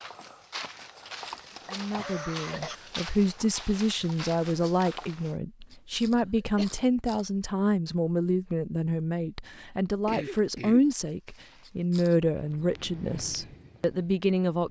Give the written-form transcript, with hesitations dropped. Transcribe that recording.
Another being, of whose dispositions I was alike ignorant. She might become 10,000 times more malignant than her mate, and delight for its own sake in murder and wretchedness. At the beginning of